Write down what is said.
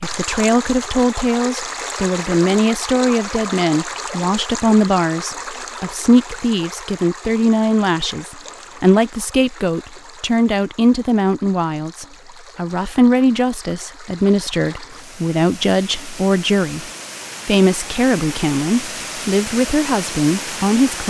If the trail could have told tales, there would have been many a story of dead men washed up on the bars, of sneak thieves given 39 lashes, and like the scapegoat, turned out into the mountain wilds. A rough and ready justice administered without judge or jury. Famous Caribou Cameron lived with her husband on his claim